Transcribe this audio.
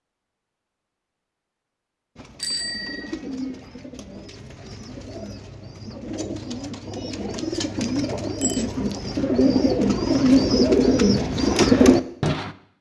(no speech)